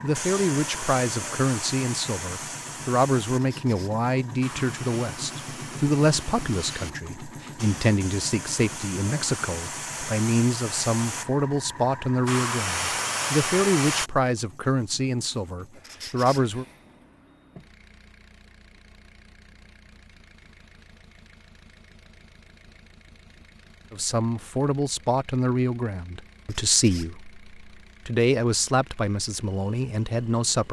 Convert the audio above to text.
With a fairly rich prize of currency and silver, the robbers were making a wide detour to the west, through the less populous country, intending to seek safety in Mexico by means of some fordable spot on the Rio Grande. With a fairly rich prize of currency and silver, the robbers were... of some fordable spot on the Rio Grande. To see you. Today I was slapped by Mrs. Maloney and had no supper.